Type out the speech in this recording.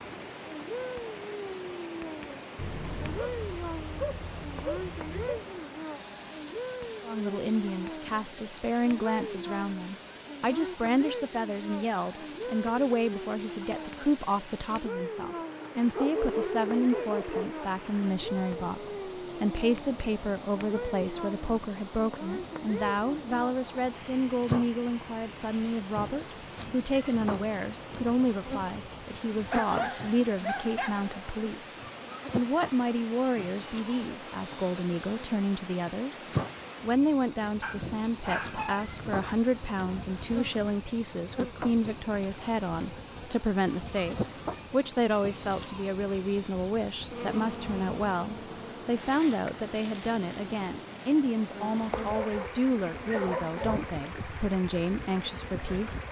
Strong little Indians cast despairing glances round them. I just brandished the feathers and yelled, and got away before he could get the coop off the top of himself, and Thea put the 7 4/4 back in the missionary box, and pasted paper over the place where the poker had broken it. And thou, valorous redskin, Golden Eagle inquired suddenly of Robert, who, taken unawares, could only reply that he was Bobs, leader of the Cape Mounted Police. And what mighty warriors be these? Asked Golden Eagle, turning to the others. When they went down to the sand pit to ask for 100 pounds in 2 shilling pieces with Queen Victoria's head on, to prevent mistakes, which they'd always felt to be a really reasonable wish that must turn out well, they found out that they had done it again. Indians almost always do lurk, really though, don't they? Put in Jane, anxious for peace.